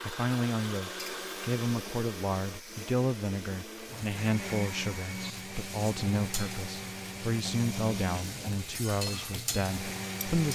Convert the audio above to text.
and finally unyoked, gave him a quart of lard, a gill of vinegar, and a handful of sugar, but all to no purpose, for he soon fell down, and in 2 hours was dead.